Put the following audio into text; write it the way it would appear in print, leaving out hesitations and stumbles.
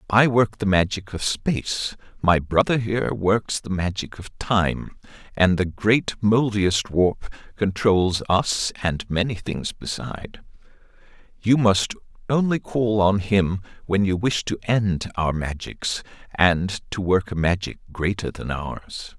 I work the magic of space. My brother here works the magic of time. And the great moldiest warp controls us and many things beside. You must only call on him when you wish to end our magics, and to work a magic greater than ours.